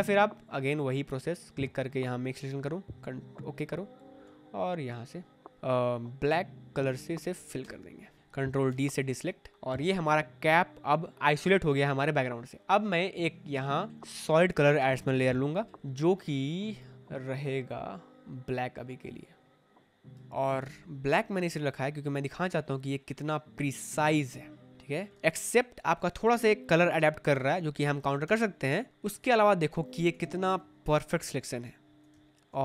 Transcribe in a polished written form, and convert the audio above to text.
फिर आप अगेन वही प्रोसेस क्लिक करके यहाँ मेक सिलेक्शन करो, ओके करो और यहाँ से ब्लैक कलर से इसे फिल कर देंगे, कंट्रोल डी से डिसलेक्ट, और ये हमारा कैप अब आइसोलेट हो गया हमारे बैकग्राउंड से। अब मैं एक यहाँ सॉलिड कलर एडिशनल लेयर लूँगा जो कि रहेगा ब्लैक अभी के लिए, और ब्लैक मैंने इसलिए रखा है क्योंकि मैं दिखाना चाहता हूँ कि ये कितना प्रिसाइज है, ठीक है। एक्सेप्ट आपका थोड़ा सा एक कलर अडेप्ट कर रहा है जो कि हम काउंटर कर सकते हैं, उसके अलावा देखो कि ये कितना परफेक्ट सिलेक्शन है।